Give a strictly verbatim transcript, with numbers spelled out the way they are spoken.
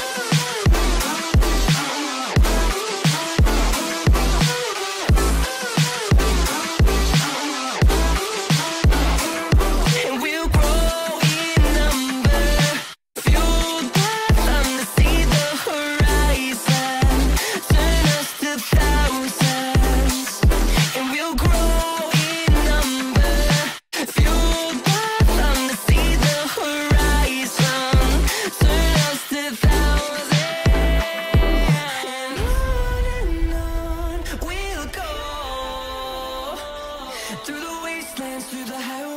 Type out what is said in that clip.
Through the wastelands, through the highways.